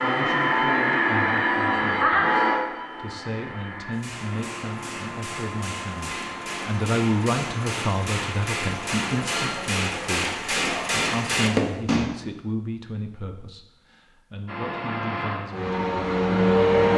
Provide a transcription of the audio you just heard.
to say I intend to make her an offer of my hand, and that I will write to her father to that effect the instant he is free, and ask him whether he thinks it will be to any purpose, and what he would advise me to do.